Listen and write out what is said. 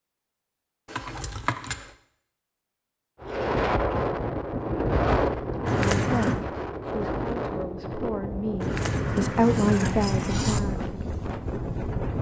Instead, those crossroads for me is outlined bag of hash.